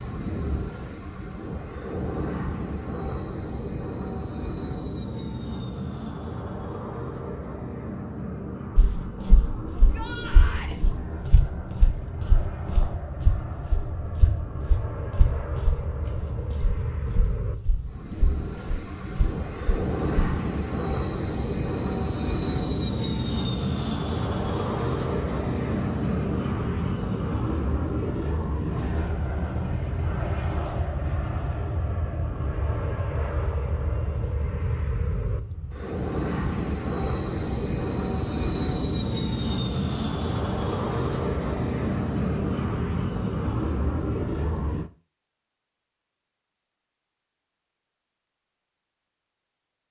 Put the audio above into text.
(no speech)